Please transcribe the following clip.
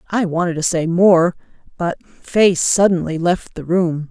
I wanted to say more, but Faye suddenly left the room.